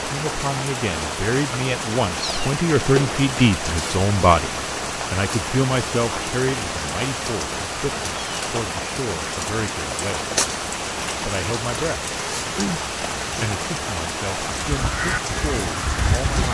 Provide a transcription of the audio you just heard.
came upon me again and buried me at once 20 or 30 feet deep in its own body, and I could feel myself carried with a mighty force and swiftness toward the shore of the hurricane wave. But I held my breath, and assisted myself to swim quick forward all my